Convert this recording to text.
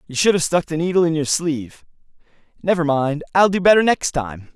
You should have stuck the needle in your sleeve. Never mind, I'll do better next time.